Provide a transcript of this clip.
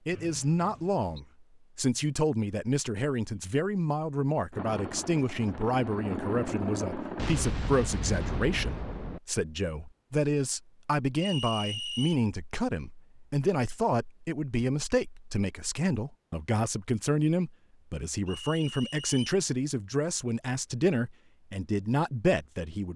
It is not long since you told me that Mr. Harrington's very mild remark about extinguishing bribery and corruption was a piece of gross exaggeration, said Joe. That is, I began by meaning to cut him, and then I thought it would be a mistake to make a scandal of gossip concerning him, but as he refrained from eccentricities of dress when asked to dinner and did not bet that he would